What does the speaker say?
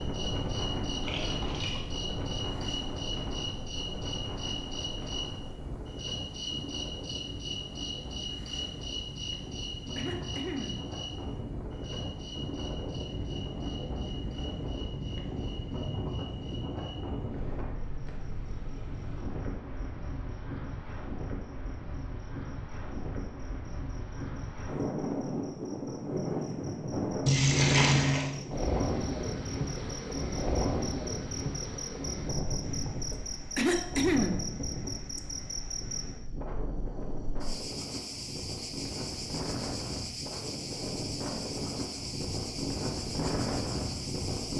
(no speech)